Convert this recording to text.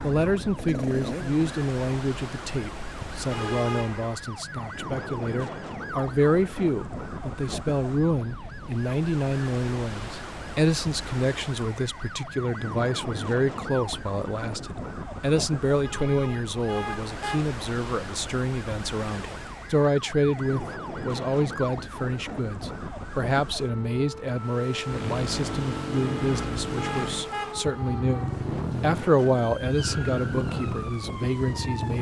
The letters and figures used in the language of the tape, said a well-known Boston stock speculator, are very few, but they spell ruin in 99 million ways. Edison's connections with this particular device was very close while it lasted. Edison, barely 21 years old, was a keen observer of the stirring events around him. The store I traded with was always glad to furnish goods, perhaps in amazed admiration of my system of doing business, which was certainly new. After a while, Edison got a bookkeeper whose vagrancies made